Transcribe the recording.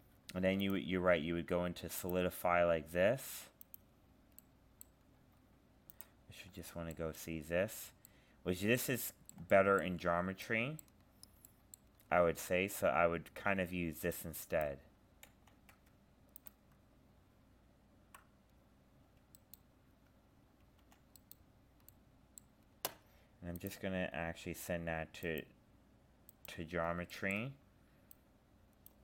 And then you're right, you would go into solidify like this. I should just want to go see this. Which this is better in geometry, I would say, so I would kind of use this instead. And I'm just going to actually send that to geometry.